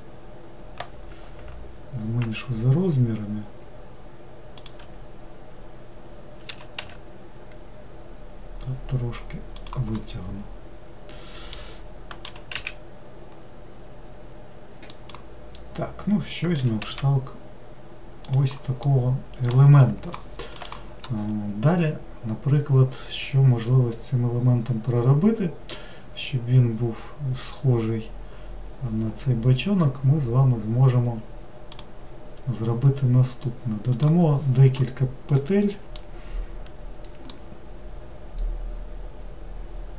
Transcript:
Зменшу за розмірами. Та трошки витягну. Так, ну щось на кшталт ось такого елемента. Далі, наприклад, що можливо з цим елементом проробити, щоб він був схожий на цей бочонок, ми з вами зможемо зробити наступне. Додамо декілька петель.